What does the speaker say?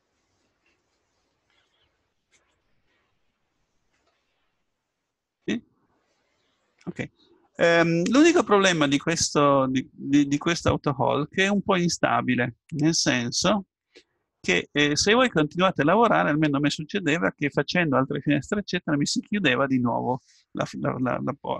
Sì? Ok. L'unico problema di questo autohaul è che è un po' instabile, nel senso che se voi continuate a lavorare, almeno a me succedeva che facendo altre finestre eccetera mi si chiudeva di nuovo la porta.